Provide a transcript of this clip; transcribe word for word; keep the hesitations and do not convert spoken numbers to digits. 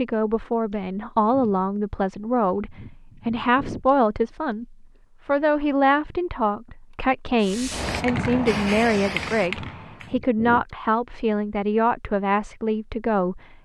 to go before Ben all along the pleasant road, and half spoiled his fun. For though he laughed and talked, cut canes, and seemed as merry as a prig, he could not help feeling that he ought to have asked leave to go,